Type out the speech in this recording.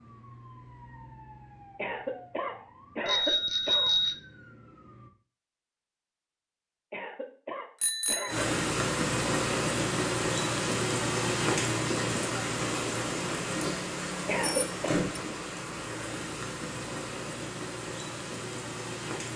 (no speech)